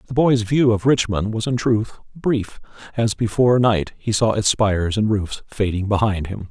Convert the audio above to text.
The boy's view of Richmond was in truth brief, as before night he saw its spires and roofs fading behind him.